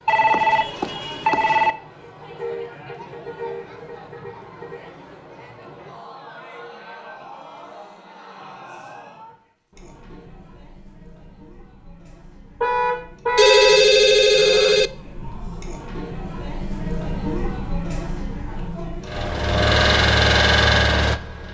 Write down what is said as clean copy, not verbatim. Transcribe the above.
(no speech)